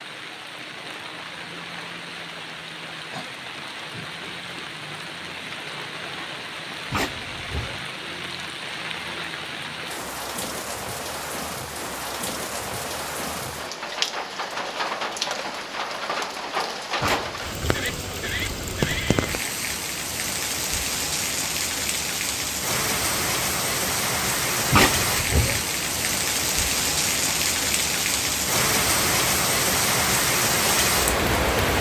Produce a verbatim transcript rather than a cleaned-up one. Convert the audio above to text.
(no speech)